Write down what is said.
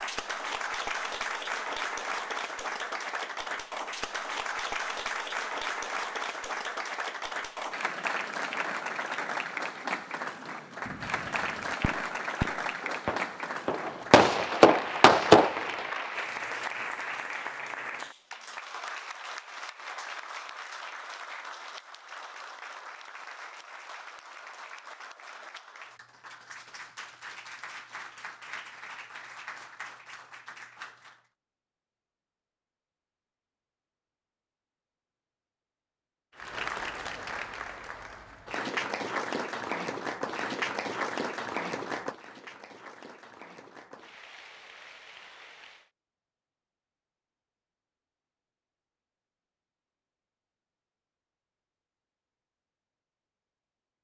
(no speech)